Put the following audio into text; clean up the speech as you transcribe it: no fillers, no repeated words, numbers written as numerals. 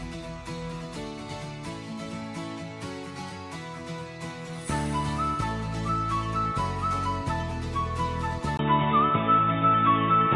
(no speech)